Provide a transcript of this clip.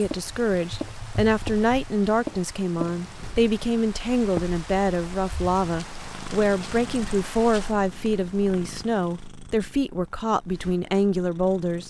get discouraged, and after night and darkness came on, they became entangled in a bed of rough lava, where, breaking through 4 or 5 feet of mealy snow, their feet were caught between angular boulders.